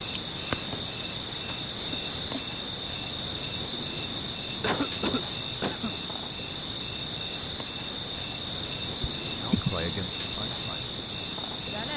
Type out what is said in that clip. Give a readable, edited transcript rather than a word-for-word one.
I'll play again.